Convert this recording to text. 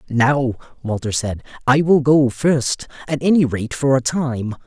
"Now," Walter said, "I will go first, at any rate for a time."